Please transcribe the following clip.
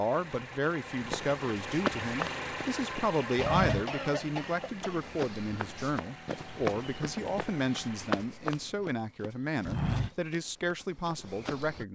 but very few discoveries due to him. This is probably either because he neglected to record them in his journal, or because he often mentions them in so inaccurate a manner that it is scarcely possible to recognize